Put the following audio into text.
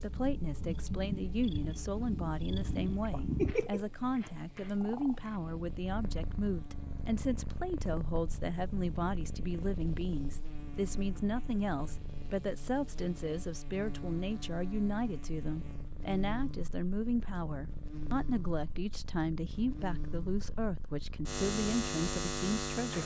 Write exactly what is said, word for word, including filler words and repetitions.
The Platonist explained the union of soul and body in the same way, as a contact of a moving power with the object moved. And since Plato holds the heavenly bodies to be living beings, this means nothing else but that substances of spiritual nature are united to them, and act as their moving power. Not neglect each time to heap back the loose earth which concealed the entrance of a king's treasure